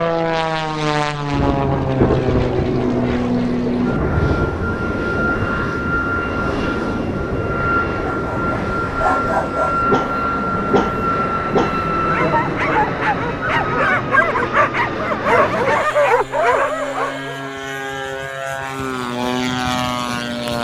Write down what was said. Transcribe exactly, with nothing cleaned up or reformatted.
(no speech)